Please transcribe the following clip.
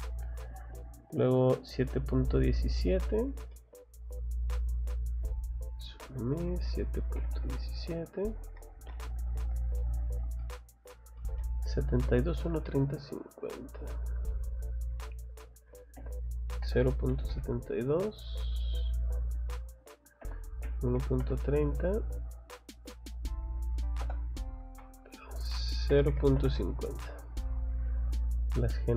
Luego 7.17. 7.17. 72.1.30.50. 0.72. 1.30. 0.50. Las